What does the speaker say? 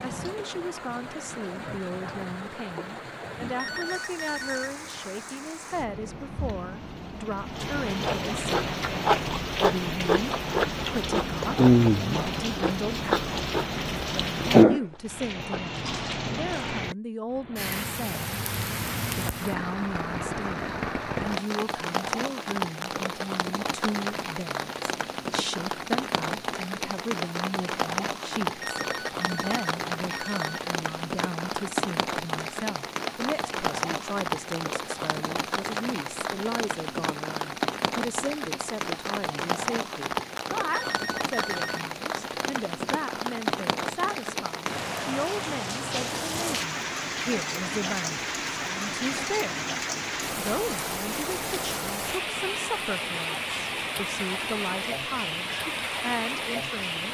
As soon as she was gone to sleep, the old man came, and after looking at her and shaking his head as before, dropped her into the sea. Good evening, Quick-a-cock, empty-bundled cow. You to sing to him. Thereupon the old man said, "Get down downstairs, and you will come to a room containing 2 beds. Shake them out and cover them with white sheets, and then I will come and lie down to sleep myself." The next person who tried this dangerous experiment was his niece, Eliza Garner, who descended several times in safety. "But," said the little mouse, and as that meant they were satisfied, the old man said to the maiden, "Here is the bandage, and 2 spare. Go now into the kitchen and cook some supper for us." Perceived the lighted cottage, and entering it,